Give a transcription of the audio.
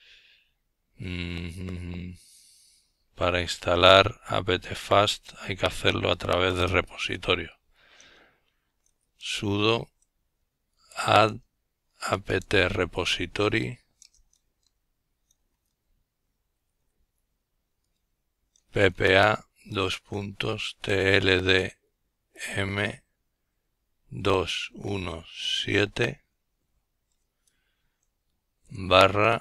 Para instalar apt-fast hay que hacerlo a través del repositorio. Sudo add apt repository ppa /tldm217